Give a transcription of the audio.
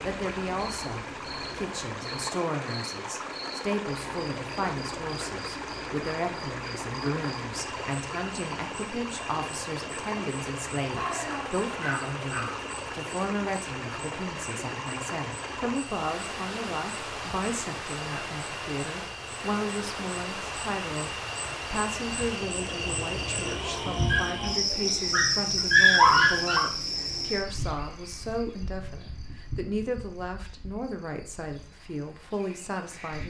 Let there be also kitchens and storehouses, stables full of the finest horses, with their equerries and grooms, and hunting equipage, officers, attendants, and slaves, both men and women, to form a retinue for the princes and myself. From above, on the right, bisecting that amphitheater, wildest moors, Tyrol, passing through a village with a white church some 500 paces in front of the knoll and below. Pierre saw was so indefinite that neither the left nor the right side of the field fully satisfied